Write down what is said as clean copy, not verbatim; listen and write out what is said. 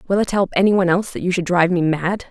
Will it help anyone else that you should drive me mad?